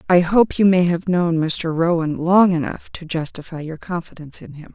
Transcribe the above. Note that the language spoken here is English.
I hope you may have known Mr. Rowan long enough to justify your confidence in him.